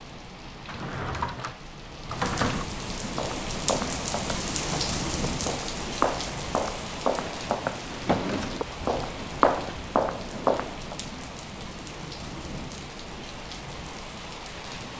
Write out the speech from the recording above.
(no speech)